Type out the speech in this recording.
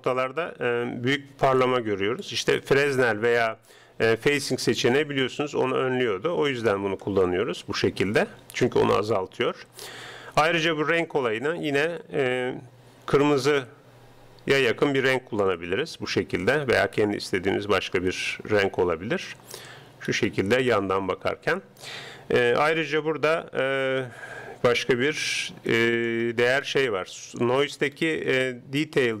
noktalarda büyük parlama görüyoruz. İşte Fresnel veya Facing seçeneği biliyorsunuz onu önlüyordu. O yüzden bunu kullanıyoruz bu şekilde. Çünkü onu azaltıyor. Ayrıca bu renk olayına yine kırmızıya yakın bir renk kullanabiliriz bu şekilde veya kendi istediğiniz başka bir renk olabilir. Şu şekilde yandan bakarken. Ayrıca burada başka bir değer var. Noise'deki detail